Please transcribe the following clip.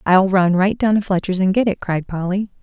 "I'll run right down to Fletcher's and get it," cried Polly.